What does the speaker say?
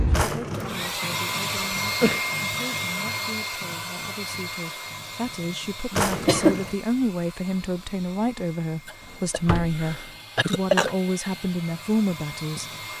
That is, she put them out to say that the only way for him to obtain a right over her was to marry her. But what had always happened in their former battles